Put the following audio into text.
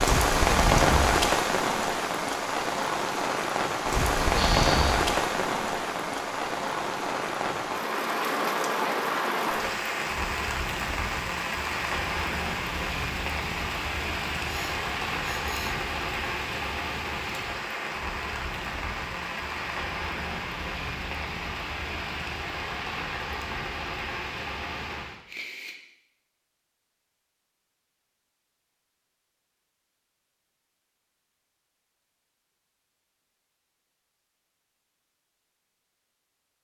(no speech)